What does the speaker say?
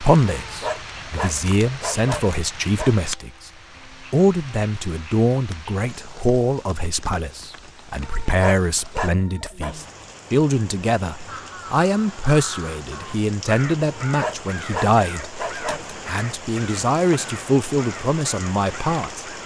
Upon this, the vizier sent for his chief domestics, ordered them to adorn the great hall of his palace, and prepare a splendid feast. Children together, I am persuaded he intended that match when he died, and being desirous to fulfill the promise on my part,